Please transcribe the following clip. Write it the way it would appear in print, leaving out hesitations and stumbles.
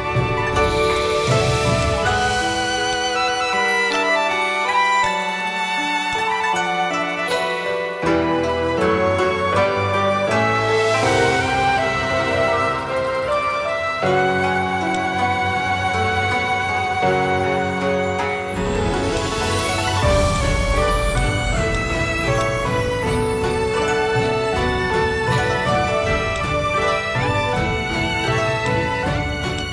(no speech)